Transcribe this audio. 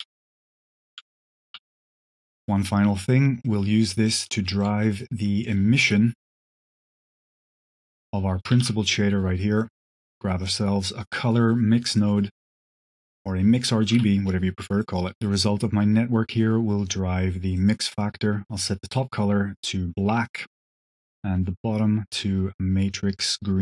One final thing, we'll use this to drive the emission of our principled shader right here. Grab ourselves a color mix node or a mix RGB, whatever you prefer to call it. The result of my network here will drive the mix factor. I'll set the top color to black and the bottom to matrix green.